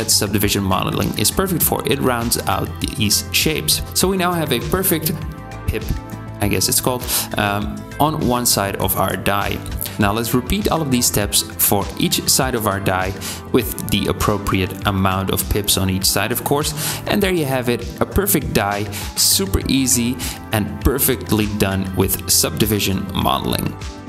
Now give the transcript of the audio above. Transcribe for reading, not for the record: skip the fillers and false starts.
that subdivision modeling is perfect for. It rounds out these shapes. So we now have a perfect pip, I guess it's called, on one side of our die. Now let's repeat all of these steps for each side of our die with the appropriate amount of pips on each side, of course. And there you have it, a perfect die, super easy and perfectly done with subdivision modeling.